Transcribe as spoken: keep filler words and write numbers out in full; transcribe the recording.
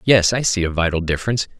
Yes, I see a vital difference.